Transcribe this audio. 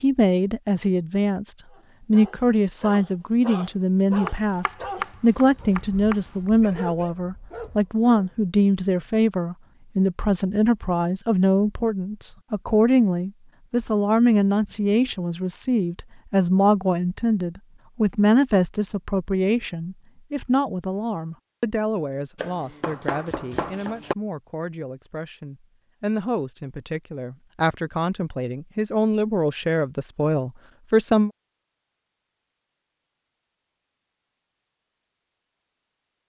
He made, as he advanced, many courteous signs of greeting to the men he passed, neglecting to notice the women, however, like one who deemed their favor, in the present enterprise, of no importance. Accordingly, this alarming annunciation was received, as Magua intended, with manifest disapprobation, if not with alarm. The Delawares lost their gravity in a much more cordial expression, and the host, in particular, after contemplating his own liberal share of the spoil for some